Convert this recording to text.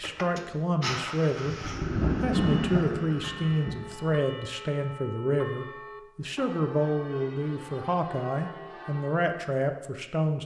Stripe Columbus River. Pass me 2 or 3 skeins of thread to stand for the river. The sugar bowl will do for Hawkeye, and the rat trap for Stone's